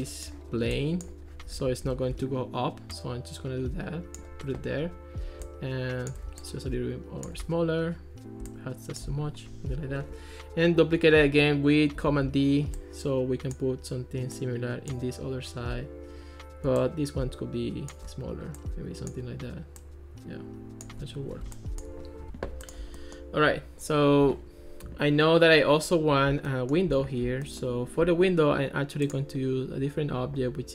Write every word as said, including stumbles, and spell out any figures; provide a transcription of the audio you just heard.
this plane, so it's not going to go up. So I'm just going to do that, put it there, and it's just a little bit more smaller. Perhaps that's too much, something like that. And duplicate it again with Command D, so we can put something similar in this other side, but this one could be smaller, maybe something like that. Yeah, that should work. All right, so I know that I also want a window here. So for the window, I'm actually going to use a different object, which